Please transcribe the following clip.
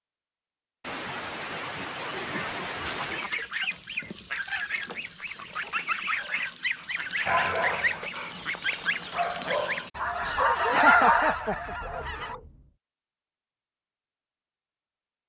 (no speech)